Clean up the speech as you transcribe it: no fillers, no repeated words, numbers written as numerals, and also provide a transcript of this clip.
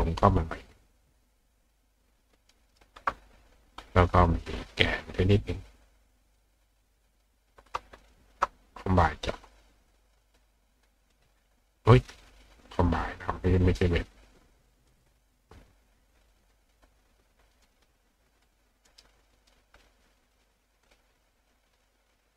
ตรงเข้ามาใหม่แล้วก็มีแกนด้วยนิดนึงคอมไบน์จับคอมไบน์นะครับไม่ใช่เว็บ